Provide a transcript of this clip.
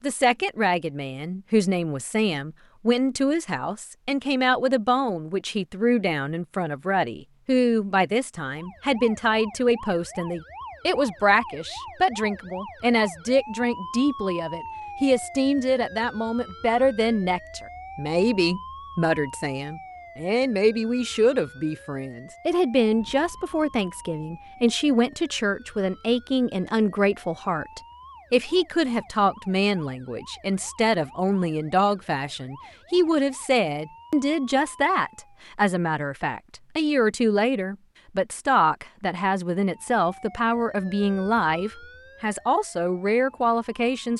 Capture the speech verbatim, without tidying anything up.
The second ragged man, whose name was Sam, went into his house and came out with a bone which he threw down in front of Ruddy, who, by this time, had been tied to a post in the... It was brackish, but drinkable, and as Dick drank deeply of it, he esteemed it at that moment better than nectar. "Maybe," muttered Sam, "and maybe we should have be friends." It had been just before Thanksgiving, and she went to church with an aching and ungrateful heart. If he could have talked man language instead of only in dog fashion, he would have said and did just that, as a matter of fact, a year or two later. But stock that has within itself the power of being live has also rare qualifications